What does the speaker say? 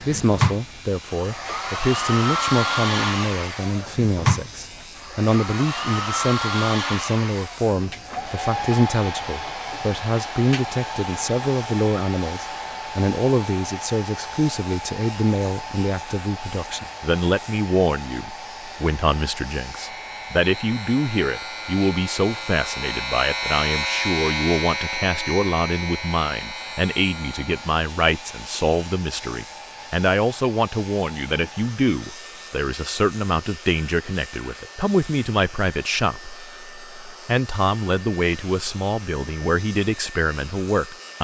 This muscle, therefore, appears to me much more common in the male than in the female sex, and on the belief in the descent of man from some lower form, the fact is intelligible, for it has been detected in several of the lower animals, and in all of these it serves exclusively to aid the male in the act of reproduction. Then let me warn you, went on Mr. Jenks, that if you do hear it, you will be so fascinated by it that I am sure you will want to cast your lot in with mine, and aid me to get my rights and solve the mystery. And I also want to warn you that if you do, there is a certain amount of danger connected with it. Come with me to my private shop. And Tom led the way to a small building where he did experimental work.